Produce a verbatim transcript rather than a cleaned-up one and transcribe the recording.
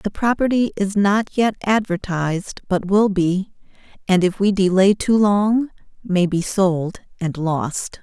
The property is not yet advertised, but will be, and if we delay too long, may be sold and lost.